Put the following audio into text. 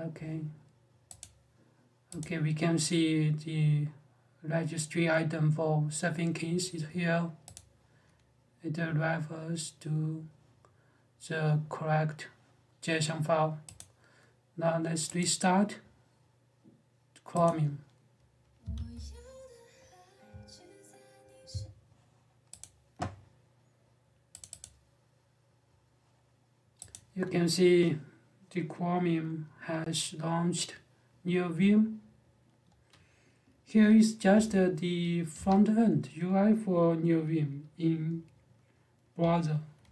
Okay, we can see the registry item for 7 keys is here. It refers to the correct JSON file. Now let's restart Chromium. You can see the Chromium has launched new Vim. Here is just the front-end UI for new Vim in browser.